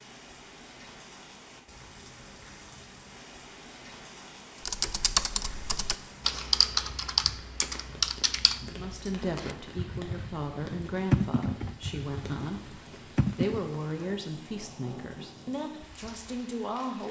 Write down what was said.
"You must endeavor to equal your father and grandfather," she went on. "They were warriors and feast makers. Men trusting to Allah